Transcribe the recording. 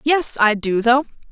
Yes, I do, though.